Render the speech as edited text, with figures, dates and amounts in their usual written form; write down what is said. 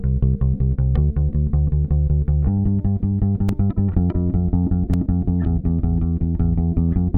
(no speech)